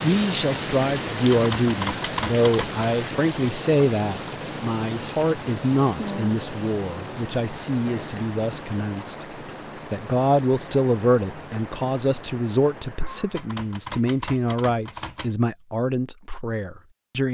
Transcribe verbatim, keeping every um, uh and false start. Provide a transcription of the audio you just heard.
We shall strive to do our duty, though I frankly say that my heart is not in this war, which I see is to be thus commenced, that God will still avert it and cause us to resort to pacific means to maintain our rights is my ardent prayer.